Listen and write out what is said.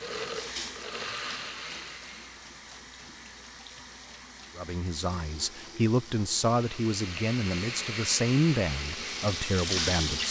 Rubbing his eyes, he looked and saw that he was again in the midst of the same band of terrible bandits.